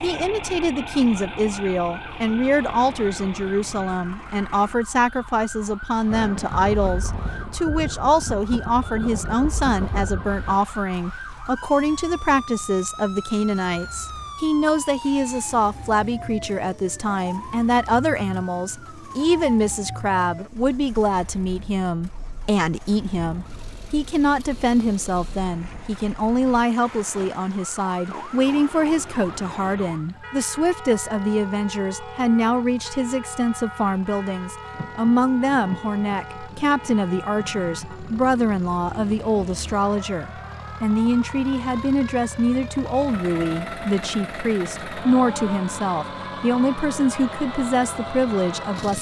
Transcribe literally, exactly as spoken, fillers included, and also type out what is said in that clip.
He imitated the kings of Israel and reared altars in Jerusalem and offered sacrifices upon them to idols, to which also he offered his own son as a burnt offering, according to the practices of the Canaanites. He knows that he is a soft, flabby creature at this time, and that other animals, even Missus Crab, would be glad to meet him and eat him. He cannot defend himself then. He can only lie helplessly on his side, waiting for his coat to harden. The swiftest of the Avengers had now reached his extensive farm buildings, among them Horneck, captain of the archers, brother-in-law of the old astrologer. And the entreaty had been addressed neither to old Rui, the chief priest, nor to himself, the only persons who could possess the privilege of blessing